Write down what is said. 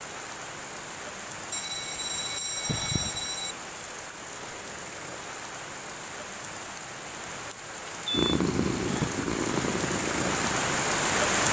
(no speech)